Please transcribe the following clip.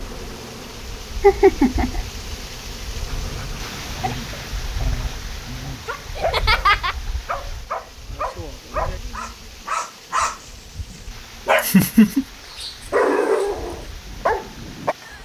(no speech)